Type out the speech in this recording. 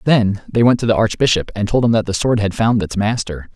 Then they went to the archbishop and told him that the sword had found its master.